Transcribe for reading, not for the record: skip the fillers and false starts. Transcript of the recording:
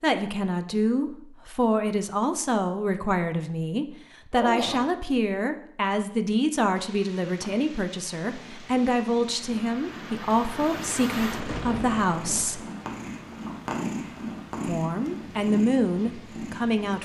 that you cannot do, for it is also required of me that I shall appear as the deeds are to be delivered to any purchaser, and divulge to him the awful secret of the house. Warm, and the moon coming out